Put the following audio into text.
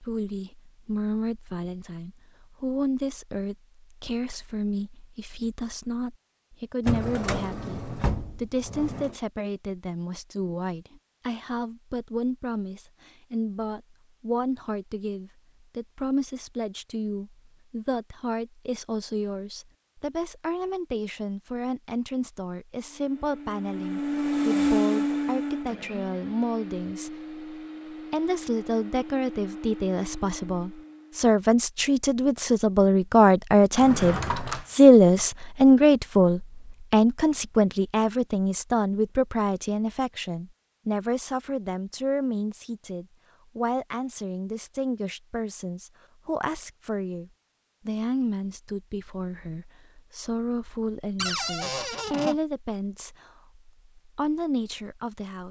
"Truly," murmured Valentine, "who on this earth cares for me if he does not?" He could never be happy. The distance that separated them was too wide. "I have but one promise and but one heart to give. That promise is pledged to you. That heart is also yours." The best ornamentation for an entrance door is simple paneling with bold architectural moldings and as little decorative detail as possible. Servants treated with suitable regard are attentive, zealous, and grateful, and consequently everything is done with propriety and affection. Never suffer them to remain seated while answering distinguished persons who ask for you. The young man stood before her, sorrowful and resolute. "It really depends on the nature of the house.